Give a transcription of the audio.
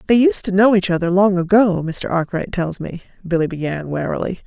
They used to know each other long ago, Mr. Arkwright tells me, Billy began warily.